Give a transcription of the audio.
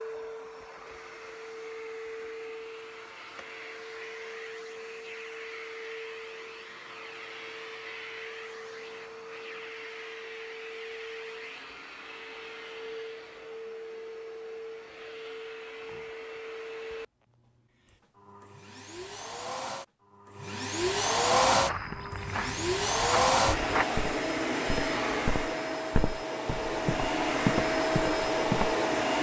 (no speech)